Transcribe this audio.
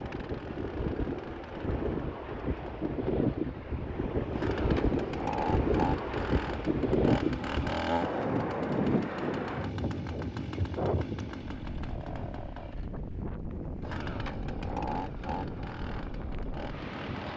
(no speech)